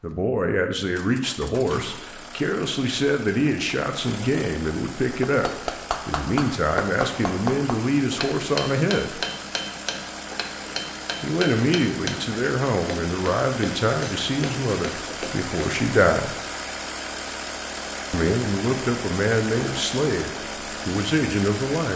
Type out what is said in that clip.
The boy, as they reached the horse, carelessly said that he had shot some game and would pick it up, in the meantime asking the men to lead his horse on ahead. He went immediately to their home and arrived in time to see his mother before she died. The men looked up a man named Slade, who was agent of the line